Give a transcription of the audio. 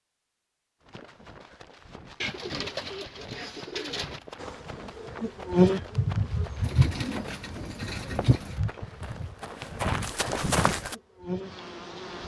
(no speech)